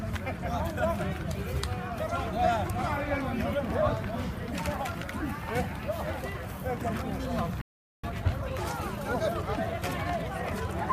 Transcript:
(no speech)